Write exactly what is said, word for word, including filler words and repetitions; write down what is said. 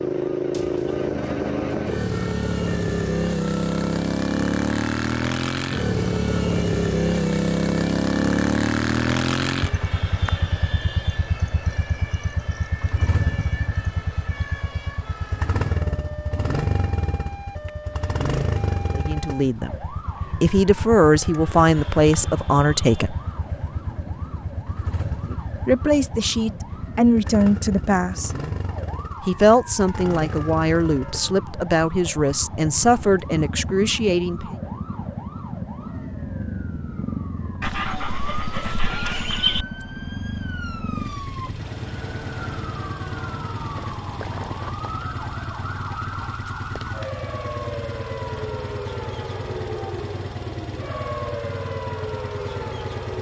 To lead them. If he defers, he will find the place of honor taken. Replace the sheet and return to the pass. He felt something like a wire loop slipped about his wrists and suffered an excruciating pain.